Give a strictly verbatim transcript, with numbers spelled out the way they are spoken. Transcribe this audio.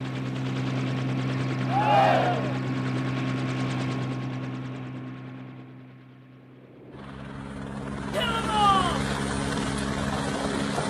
(no speech)